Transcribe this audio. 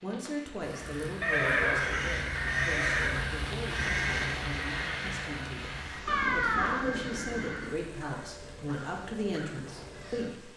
Once or twice the little boy lost a bit, but finally she said with great palace, went up to the entrance.